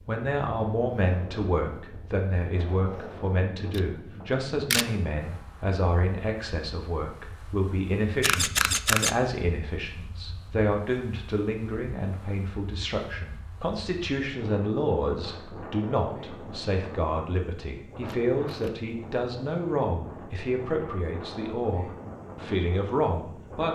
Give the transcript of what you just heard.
When there are more men to work than there is work for men to do, just as many men as are in excess of work will be inefficient, and as inefficients they are doomed to lingering and painful destruction. Constitutions and laws do not safeguard liberty. He feels that he does no wrong if he appropriates the feeling of wrong